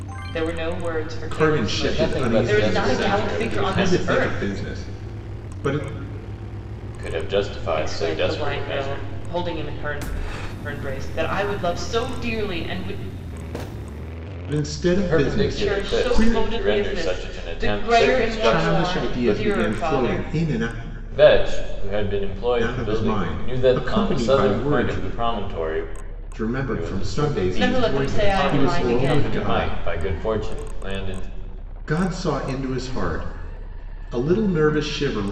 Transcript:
There were no words for Kurgan ship. There is not a gallant figure on this earth. Business. But it could have justified so desperate a measure. Holding him in her embrace, that I would love so dearly and would... But instead of business, cherish so devotedly as this, the greater and more childish dearer father. In and out. Vetch, who had been employed in the building, knew that on the southern point of the promontory, remembered from Sundays he was might, by good fortune, land in. God saw into his heart. A little nervous shiver